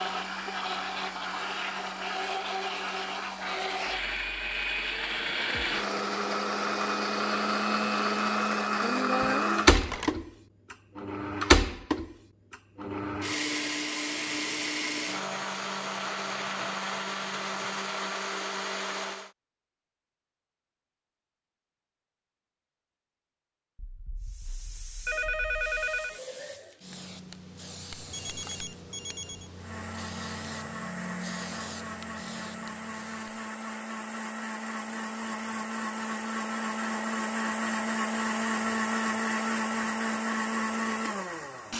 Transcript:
(no speech)